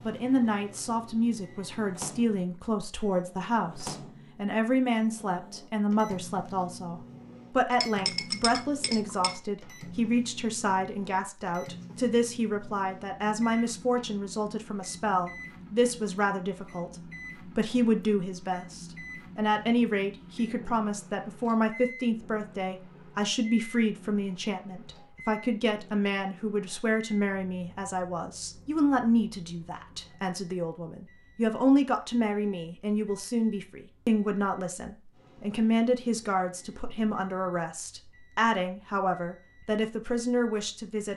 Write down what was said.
But in the night soft music was heard stealing close towards the house, and every man slept, and the mother slept also. But at length, breathless and exhausted, he reached her side and gasped out. To this he replied that as my misfortune resulted from a spell, this was rather difficult, but he would do his best. And at any rate, he could promise that before my 15th birthday, I should be freed from the enchantment, if I could get a man who would swear to marry me as I was. You will not need to do that, answered the old woman. You have only got to marry me, and you will soon be free. The king would not listen, and commanded his guards to put him under arrest, adding, however, that if the prisoner wished to visit